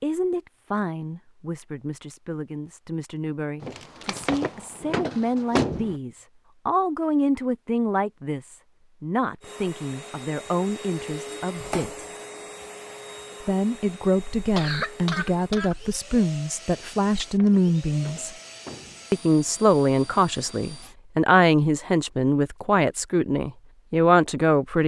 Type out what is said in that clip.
"Isn't it fine," whispered Mr. Spillikins to Mr. Newberry, "to see a set of men like these, all going into a thing like this, not thinking of their own interests a bit?" Then it groped again and gathered up the spoons that flashed in the moonbeams. Speaking slowly and cautiously, and eyeing his henchman with quiet scrutiny, "You want to go pretty